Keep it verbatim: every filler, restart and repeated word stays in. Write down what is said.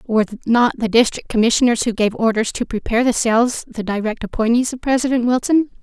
were not the district commissioners who gave orders to prepare the cells the direct appointees of President Wilson?